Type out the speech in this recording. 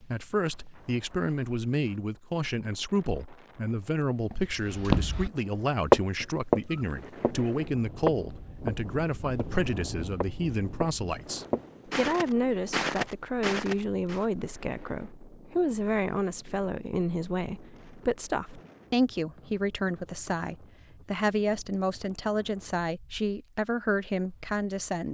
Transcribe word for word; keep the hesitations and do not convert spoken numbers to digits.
At first, the experiment was made with caution and scruple, and the venerable pictures were discreetly allowed to instruct the ignorant, to awaken the cold, and to gratify the prejudices of the heathen proselytes. Yet I have noticed that the crows usually avoid the scarecrow, who is a very honest fellow in his way, but stuffed. Thank you, he returned with a sigh, the heaviest and most intelligent sigh she ever heard him condescend